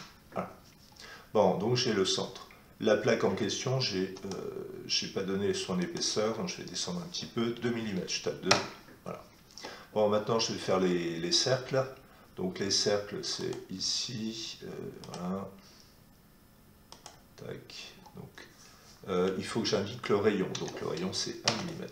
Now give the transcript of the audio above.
Voilà. Bon, donc j'ai le centre. La plaque en question, j'ai pas donné son épaisseur, donc je vais descendre un petit peu, 2 mm, je tape 2, voilà. Bon, maintenant je vais faire les cercles. Donc les cercles, c'est ici, voilà. Tac. Donc, il faut que j'indique le rayon. Donc le rayon, c'est 1 mm.